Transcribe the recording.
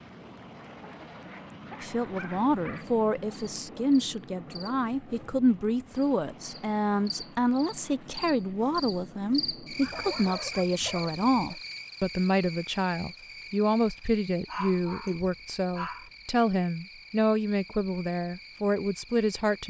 filled with water, for if his skin should get dry, he couldn't breathe through it, and unless he carried water with him, he could not stay ashore at all. But the mite of a child, you almost pitied it, it worked so. Tell him, no, you may quibble there, for it would split his heart to